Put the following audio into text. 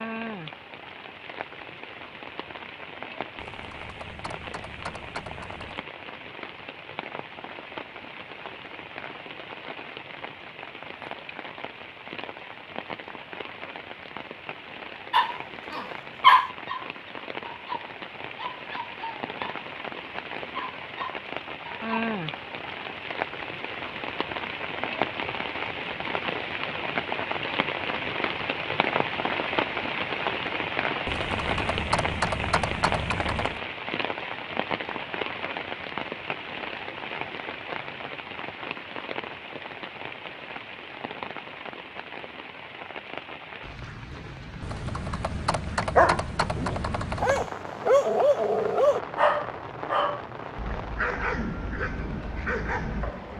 (no speech)